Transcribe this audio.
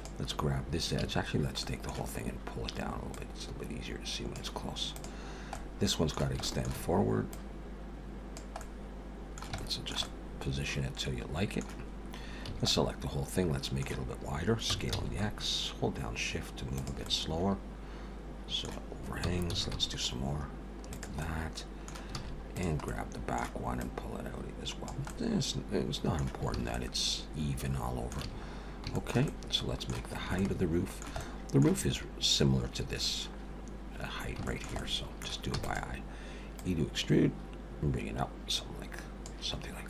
Let's grab this edge. Actually, let's take the whole thing and pull it down a little bit. It's a little bit easier to see when it's close. This one's got to extend forward. So just position it till you like it. Let's select the whole thing. Let's make it a little bit wider. Scale the X. Hold down Shift to move a bit slower. So it overhangs. Let's do some more like that. And grab the back one and pull it out as well. It's not important that it's even all over. Okay, so let's make the height of the roof. The roof is similar to this height right here, so just do it by eye. You do extrude and bring it up something like